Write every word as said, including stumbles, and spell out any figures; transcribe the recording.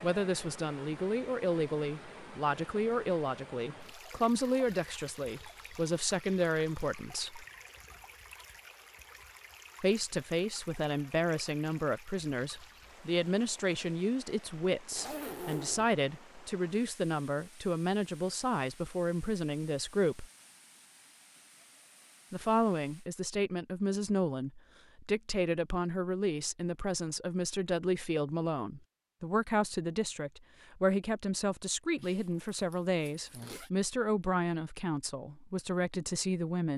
Whether this was done legally or illegally, logically or illogically, clumsily or dexterously, was of secondary importance. Face to face with an embarrassing number of prisoners, the administration used its wits and decided to reduce the number to a manageable size before imprisoning this group. The following is the statement of Missus Nolan, dictated upon her release in the presence of Mister Dudley Field Malone, the workhouse to the district, where he kept himself discreetly hidden for several days. Mister O'Brien of Council was directed to see the women